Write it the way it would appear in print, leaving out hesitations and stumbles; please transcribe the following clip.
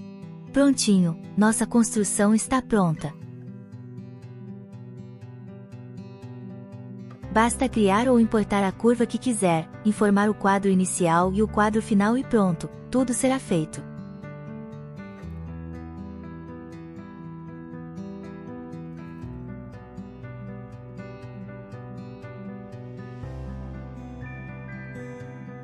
Prontinho, nossa construção está pronta. Basta criar ou importar a curva que quiser, informar o quadro inicial e o quadro final e pronto, tudo será feito.